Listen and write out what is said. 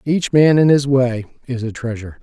Each man in his way is a treasure.